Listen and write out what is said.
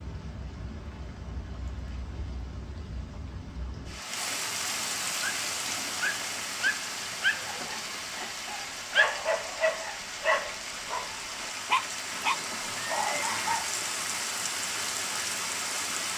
(no speech)